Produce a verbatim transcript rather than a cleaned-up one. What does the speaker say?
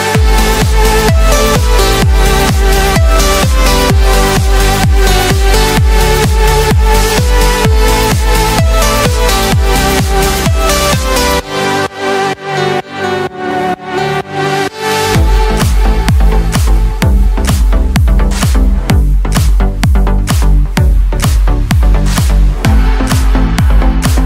(no speech)